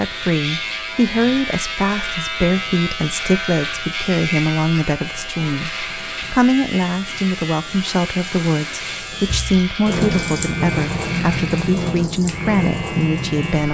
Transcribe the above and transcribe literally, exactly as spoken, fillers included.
free, he hurried as fast as bare feet and stiff legs could carry him along the bed of the stream, coming at last into the welcome shelter of the woods, which seemed more beautiful than ever after the bleak region of granite in which he had been